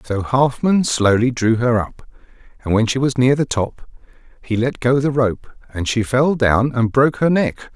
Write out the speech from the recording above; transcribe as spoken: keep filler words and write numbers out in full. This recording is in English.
So Halfman slowly drew her up, and when she was near the top, he let go the rope, and she fell down and broke her neck.